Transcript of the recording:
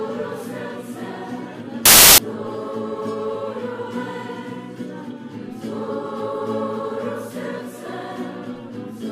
(no speech)